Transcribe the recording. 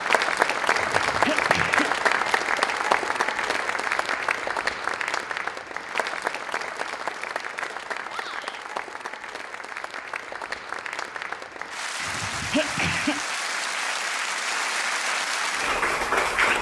(no speech)